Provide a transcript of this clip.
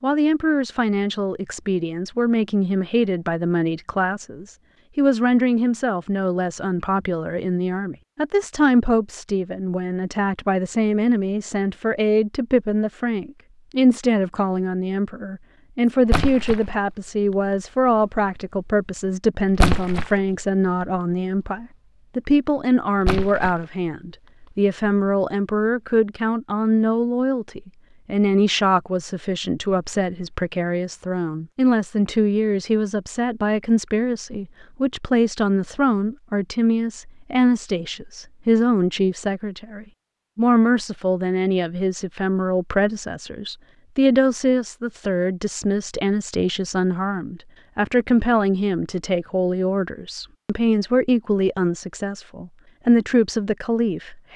While the emperor's financial expedients were making him hated by the moneyed classes, he was rendering himself no less unpopular in the army. At this time Pope Stephen, when attacked by the same enemy, sent for aid to Pippin the Frank, instead of calling on the emperor, and for the future the papacy was, for all practical purposes, dependent on the Franks and not on the empire. The people and army were out of hand. The ephemeral emperor could count on no loyalty, and any shock was sufficient to upset his precarious throne. In less than 2 years he was upset by a conspiracy, which placed on the throne Artemius Anastasius, his own chief secretary. More merciful than any of his ephemeral predecessors, Theodosius III dismissed Anastasius unharmed, after compelling him to take holy orders. Campaigns were equally unsuccessful, and the troops of the Caliph,